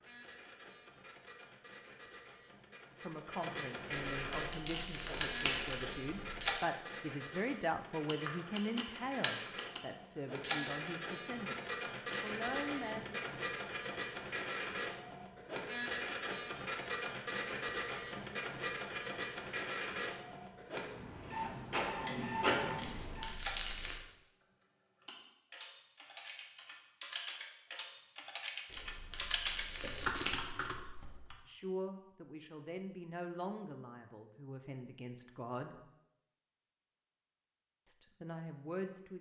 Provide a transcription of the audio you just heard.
from a confident enemy on conditions of sexual servitude, but it is very doubtful whether he can entail that servitude on his descendants. For knowing that sure that we shall then be no longer liable to offend against God, then I have words to